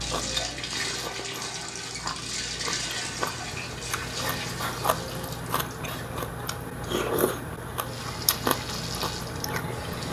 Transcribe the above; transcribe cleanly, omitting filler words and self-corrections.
(no speech)